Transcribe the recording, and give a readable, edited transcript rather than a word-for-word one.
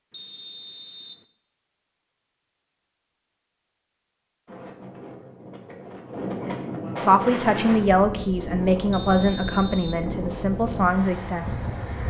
softly touching the yellow keys and making a pleasant accompaniment to the simple songs they sang.